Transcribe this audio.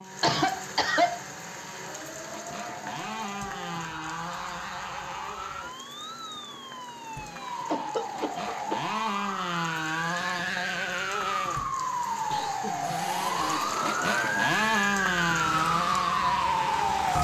(no speech)